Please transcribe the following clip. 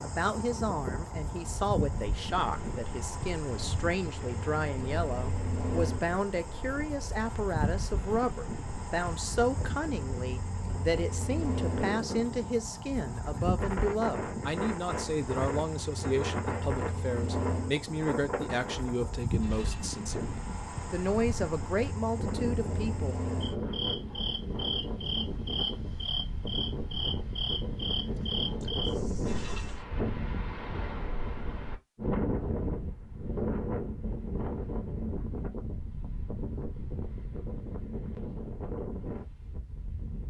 about his arm, and he saw with a shock that his skin was strangely dry and yellow, was bound a curious apparatus of rubber, bound so cunningly that it seemed to pass into his skin above and below. I need not say that our long association with public affairs makes me regret the action you have taken most sincerely. The noise of a great multitude of people